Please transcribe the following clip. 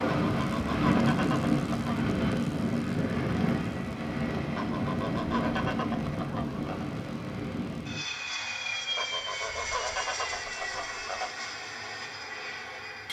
(no speech)